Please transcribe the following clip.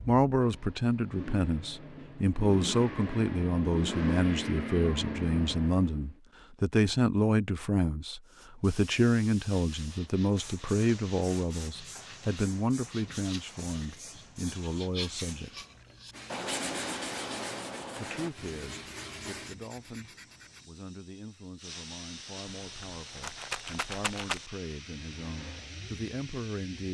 Marlborough's pretended repentance imposed so completely on those who managed the affairs of James in London that they sent Lloyd to France with the cheering intelligence that the most depraved of all rebels had been wonderfully transformed into a loyal subject. The truth is that Godolphin was under the influence of a mind far more powerful and far more depraved than his own. To the emperor, indeed,